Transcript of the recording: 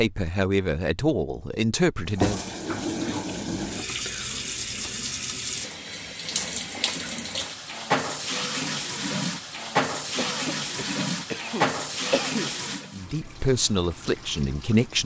paper, however, at all interpreted as deep personal affliction in connection